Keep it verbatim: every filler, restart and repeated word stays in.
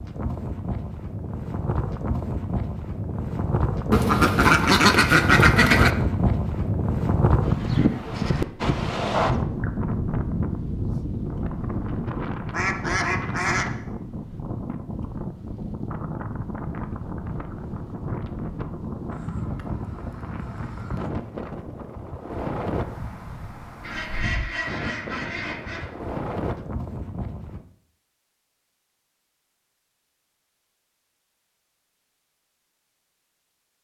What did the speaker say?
(no speech)